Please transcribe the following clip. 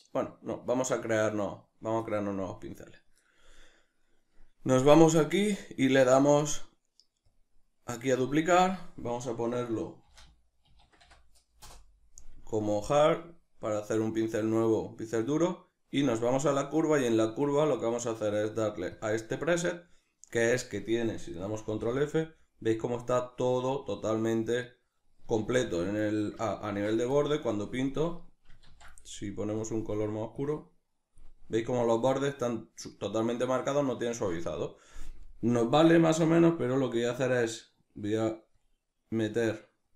Bueno, no, vamos a crearnos nuevos pinceles. Nos vamos aquí y le damos aquí a duplicar. Vamos a ponerlo como hard para hacer un pincel nuevo, un pincel duro. Y nos vamos a la curva, y en la curva lo que vamos a hacer es darle a este preset, que es que tiene, si le damos control F, veis cómo está todo totalmente completo a nivel de borde. Cuando pinto, si ponemos un color más oscuro, veis como los bordes están totalmente marcados, no tienen suavizado. Nos vale más o menos, pero lo que voy a hacer es, voy a meter